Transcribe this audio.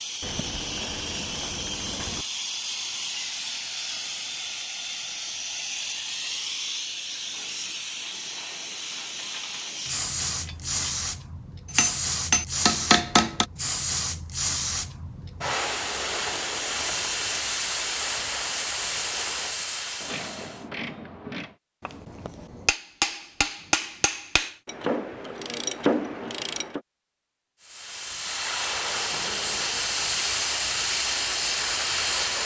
(no speech)